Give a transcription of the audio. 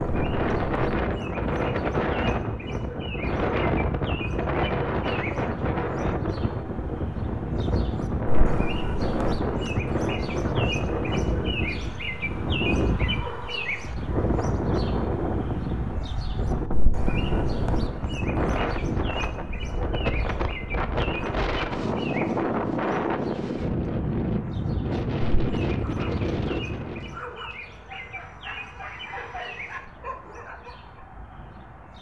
(no speech)